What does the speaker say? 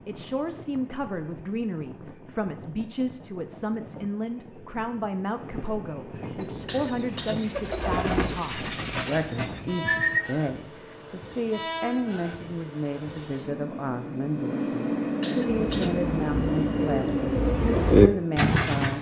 Its shores seem covered with greenery, from its beaches to its summits inland, crowned by Mount Kapogo, which is 476 fathoms high. Records easy today to see if any mention was made of the visit of Osmond Dixon to the enchanted mountain of Alaska, where the man-child